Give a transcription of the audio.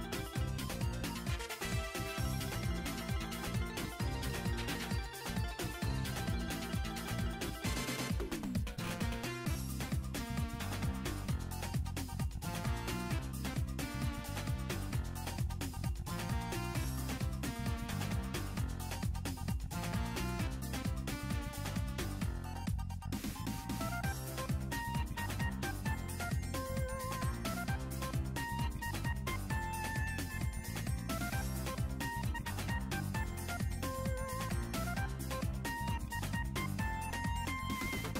(no speech)